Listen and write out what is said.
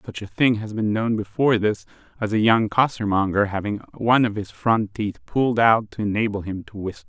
Such a thing has been known before this as a young costermonger having one of his front teeth pulled out to enable him to whistle.